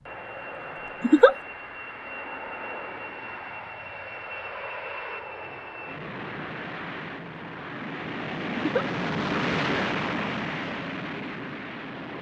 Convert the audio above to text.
(no speech)